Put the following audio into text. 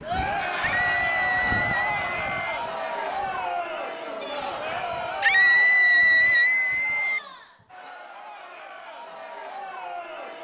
(no speech)